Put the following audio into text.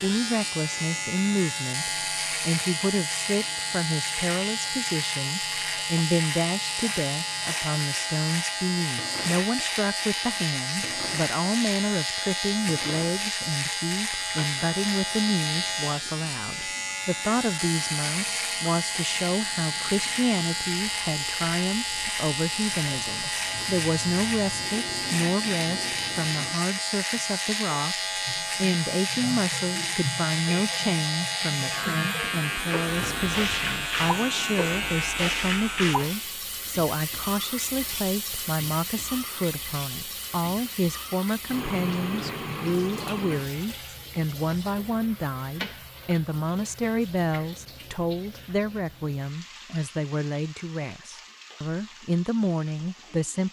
any recklessness in movement, and he would have slipped from his perilous position and been dashed to death upon the stones beneath. No one struck with the hand, but all manner of tripping with legs and feet and butting with the knees was allowed. The thought of these monks was to show how Christianity had triumphed over heathenism. There was no respite nor rest from the hard surface of the rock, and aching muscles could find no change from the cramped and perilous position. I was sure they stepped on the wheel, so I cautiously placed my moccasined foot upon it. All his former companions grew aweary, and one by one died, and the monastery bells tolled their requiem as they were laid to rest. In the morning, the simple